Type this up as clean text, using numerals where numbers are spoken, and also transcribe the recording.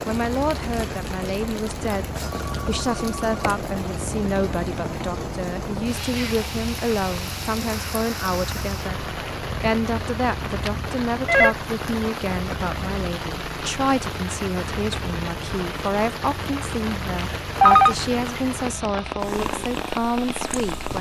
When my lord heard that my lady was dead, he shut himself up and would see nobody but the doctor, who used to be with him alone, sometimes for an hour together. And after that, the doctor never talked with me again about my lady. Try to conceal her tears from the Marquis, for I have often seen her, after she has been so sorrowful, look so calm and sweet